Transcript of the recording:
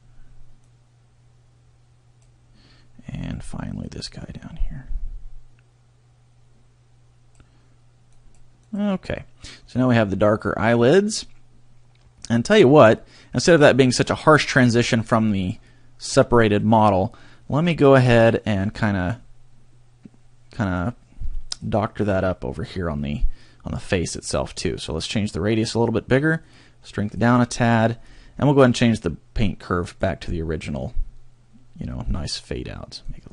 And finally this guy down here. Okay, so now we have the darker eyelids. And tell you what, instead of that being such a harsh transition from the separated model, let me go ahead and kind of doctor that up over here on the face itself too. So let's change the radius a little bit bigger, strength down a tad, and we'll go ahead and change the paint curve back to the original, nice fade out. Make it